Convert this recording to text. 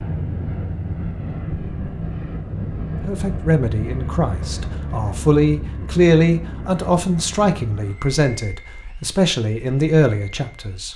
Perfect remedy in Christ are fully, clearly, and often strikingly presented, especially in the earlier chapters.